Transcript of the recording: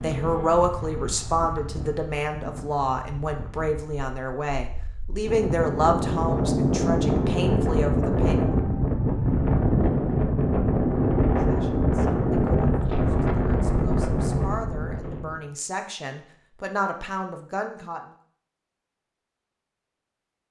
They heroically responded to the demand of law and went bravely on their way, leaving their loved homes and trudging painfully over the pavement. They could have used their explosives farther in the burning section, but not a pound of gun cotton